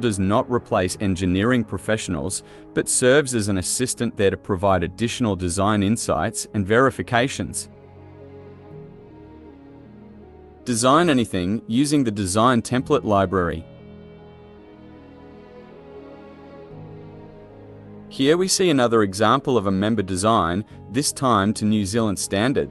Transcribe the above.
does not replace engineering professionals, but serves as an assistant there to provide additional design insights and verifications. Design anything using the Design Template library. Here we see another example of a member design, this time to New Zealand standards.